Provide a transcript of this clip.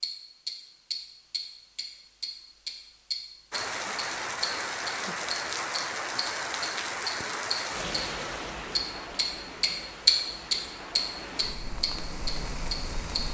(no speech)